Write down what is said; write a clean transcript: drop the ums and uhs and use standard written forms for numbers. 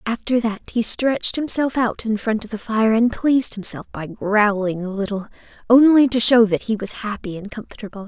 After that, he stretched himself out in front of the fire and pleased himself by growling a little, only to show that he was happy and comfortable.